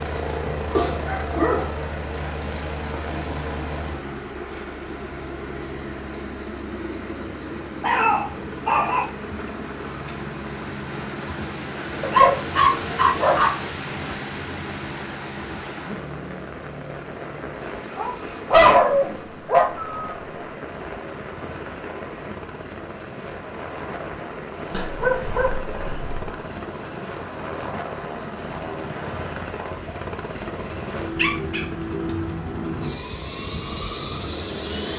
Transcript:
(no speech)